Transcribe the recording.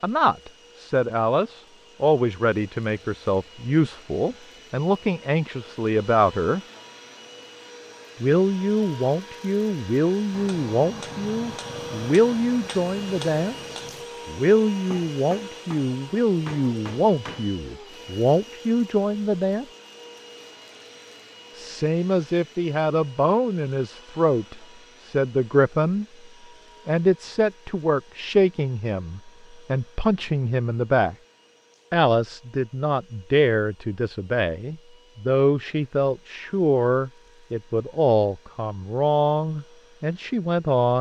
"I'm not," said Alice, always ready to make herself useful, and looking anxiously about her. "Will you, won't you, will you, won't you? Will you join the dance? Will you, won't you, will you, won't you? Won't you join the dance?" "Same as if he had a bone in his throat," said the Gryphon, and it set to work shaking him and punching him in the back. Alice did not dare to disobey, though she felt sure it would all come wrong, and she went on